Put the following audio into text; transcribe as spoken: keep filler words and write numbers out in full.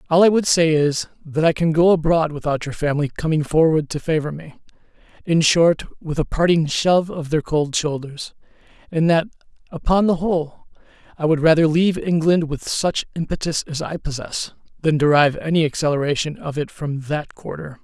All I would say is that I can go abroad without your family coming forward to favor me. In short, with a parting shove of their cold shoulders. And that, upon the whole, I would rather leave England with such impetus as I possess than derive any acceleration of it from that quarter.